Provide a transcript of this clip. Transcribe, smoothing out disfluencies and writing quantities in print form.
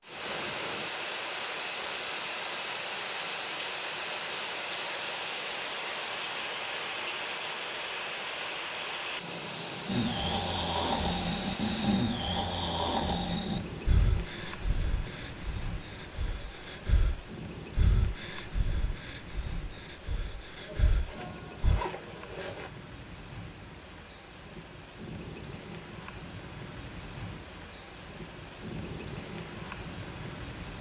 (no speech)